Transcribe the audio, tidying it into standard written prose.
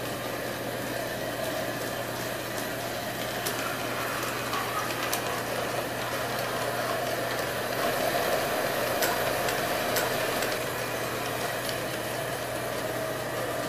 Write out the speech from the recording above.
(no speech)